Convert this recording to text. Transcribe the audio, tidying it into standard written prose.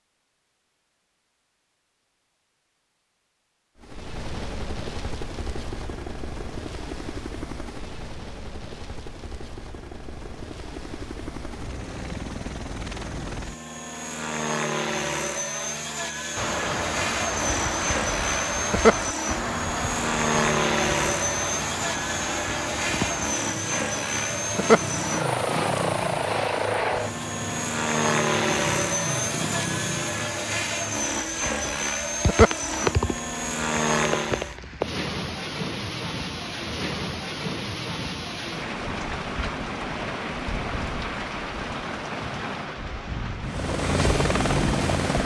(no speech)